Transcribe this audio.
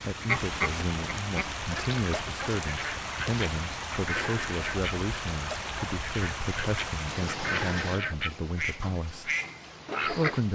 At intervals in the almost continuous disturbance, Indolence for the Socialist Revolutionaries could be heard protesting against the bombardment of the Winter Palace.